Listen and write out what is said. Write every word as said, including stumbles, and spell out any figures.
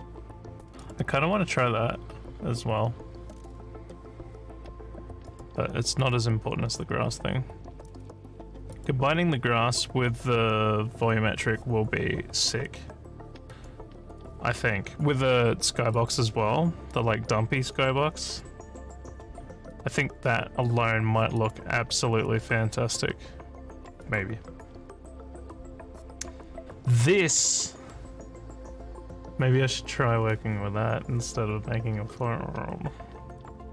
I kind of want to try that as well. But it's not as important as the grass thing. Combining the grass with the volumetric will be sick. I think. With the skybox as well, the like dumpy skybox. I think that alone might look absolutely fantastic. Maybe. This! Maybe I should try working with that instead of making a farm.